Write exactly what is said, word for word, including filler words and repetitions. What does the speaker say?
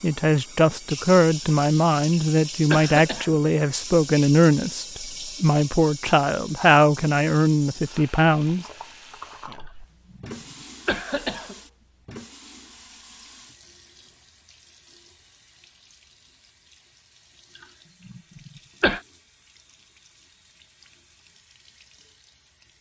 It has just occurred to my mind that you might actually have spoken in earnest. My poor child, how can I earn the fifty pounds?